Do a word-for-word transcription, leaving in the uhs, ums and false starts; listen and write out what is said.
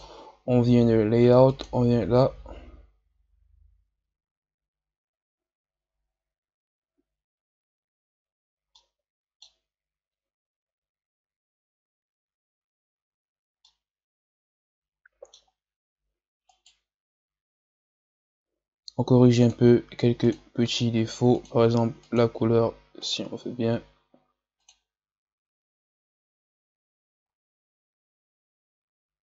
On vient de layout, on vient là. On corrige un peu quelques petits défauts, par exemple la couleur, si on fait bien.